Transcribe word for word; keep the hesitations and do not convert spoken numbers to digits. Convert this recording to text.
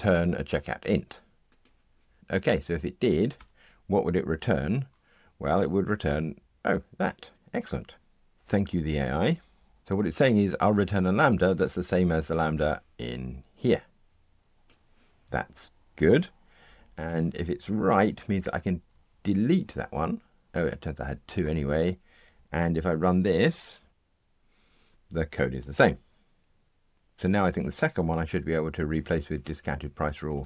return a checkout int. Okay, so if it did, what would it return? Well, it would return, oh, that. Excellent. Thank you, the A I. So what it's saying is, I'll return a lambda that's the same as the lambda in here. That's good. And if it's right, means that I can delete that one. Oh, it turns out I had two anyway. And if I run this, the code is the same. So now I think the second one I should be able to replace with discounted price rule